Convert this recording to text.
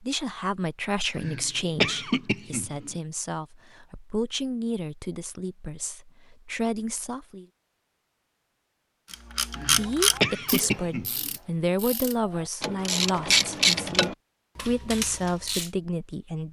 "They shall have my treasure in exchange," he said to himself, approaching nearer to the sleepers, treading softly. "See," it whispered, and there were the lovers lying lost in sleep, treat themselves with dignity and